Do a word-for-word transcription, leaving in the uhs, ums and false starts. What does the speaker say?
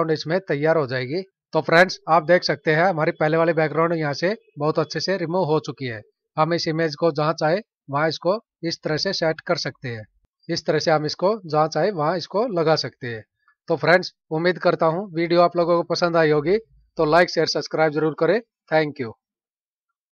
इसमें तैयार हो जाएगी। तो फ्रेंड्स आप देख सकते हैं हमारी पहले वाली बैकग्राउंड यहाँ से बहुत अच्छे से रिमूव हो चुकी है। हम इस इमेज को जहाँ चाहे वहाँ इसको इस तरह से सेट कर सकते हैं। इस तरह से हम इसको जहाँ चाहे वहाँ इसको लगा सकते हैं। तो फ्रेंड्स उम्मीद करता हूँ वीडियो आप लोगों को पसंद आई होगी, तो लाइक शेयर सब्सक्राइब जरूर करें। Thank you.